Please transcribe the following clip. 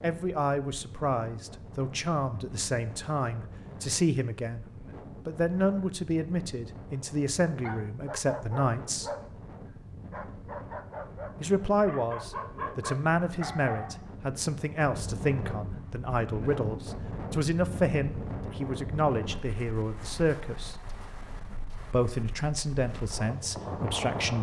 Every eye was surprised, though charmed at the same time, to see him again, but then none were to be admitted into the assembly room except the knights. His reply was that a man of his merit had something else to think on than idle riddles. It was enough for him that he was acknowledged the hero of the circus, both in a transcendental sense, abstraction